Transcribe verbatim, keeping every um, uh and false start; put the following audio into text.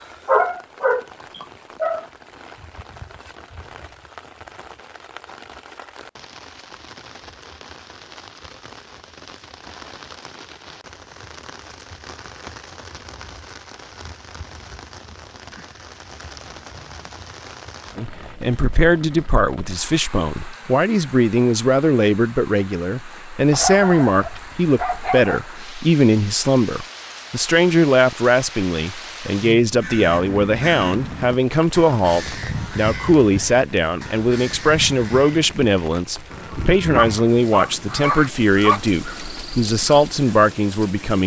and prepared to depart with his fishbone. Whitey's breathing was rather labored but regular, and as Sam remarked, he looked better, even in his slumber. The stranger laughed raspingly and gazed up the alley where the hound, having come to a halt, now coolly sat down and with an expression of roguish benevolence patronizingly watched the tempered fury of Duke, whose assaults and barkings were becoming